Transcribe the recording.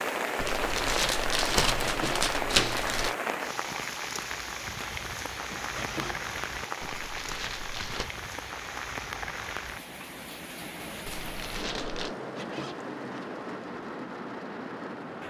(no speech)